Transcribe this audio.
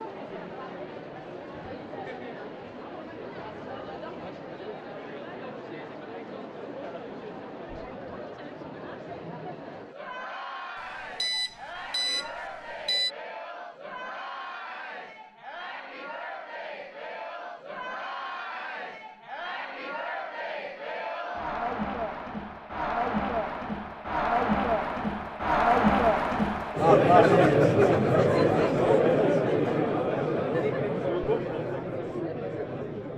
(no speech)